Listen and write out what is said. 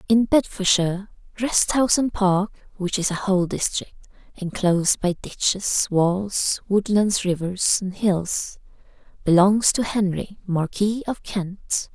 In Bedfordshire, Resthausen Park, which is a whole district, enclosed by ditches, walls, woodlands, rivers and hills, belongs to Henry, Marquis of Kent.